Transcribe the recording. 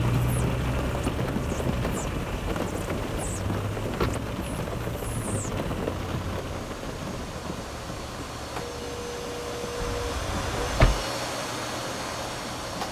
(no speech)